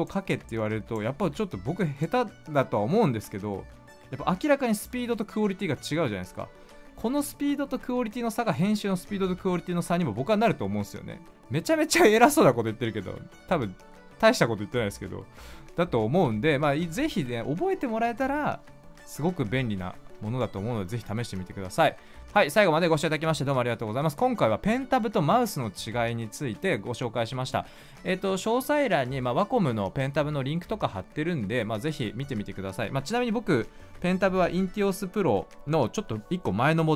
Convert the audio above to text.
書けって言われるとやっぱちょっと僕下手だとは思うんですけど、やっぱ明らかにスピードとクオリティが違うじゃないですか。このスピードとクオリティの差が編集のスピードとクオリティの差にも僕はなると思うんですよね。めちゃめちゃ偉そうなこと言ってるけど、多分大したこと言ってないですけどだと思うんで、ぜひね覚えてもらえたらすごく便利なものだと思うので、ぜひ試してみてください。はい、最後までご視聴いただきましてどうもありがとうございます。今回はペンタブとマウスの違いについてご紹介しました。詳細欄に、ワコムのペンタブのリンクとか貼ってるんで、ぜひ見てみてください。ちなみに僕ペンタブはインティオスプロのちょっと1個前のモデル